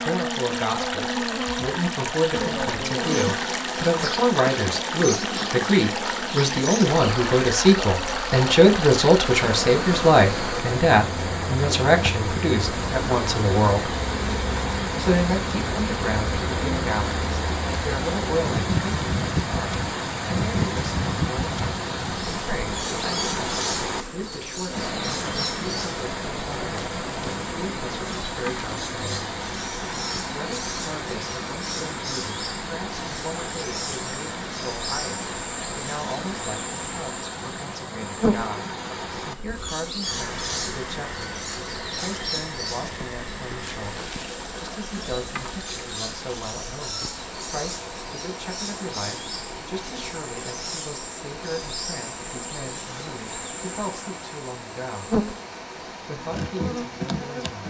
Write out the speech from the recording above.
Singapore Gospel, written for 4 different points of view. But of the 4 writers, Luke, the Greek, was the only one who wrote a sequel, and showed the results which our Saviour's life, and death, and resurrection produced at once in the world. So they went deep underground to the inner galleries, where a little boy like him kept guard, and there they listened for the night, and prayed that he might live the short time that he was supposed to live on earth, being present with spiritual understanding. The others observed this and once again brooded, perhaps in former days he had made his soul pious, but now all his life and thoughts were consecrated to God. And here carved in stone was the Good Shepherd, Christ bearing the lost lamb upon his shoulder, just as he does in the picture we love so well at home. Christ, the Good Shepherd of your life, just as surely as he was the Saviour and friend of these men in need who fell asleep too long ago. The thought came into the young boy's mind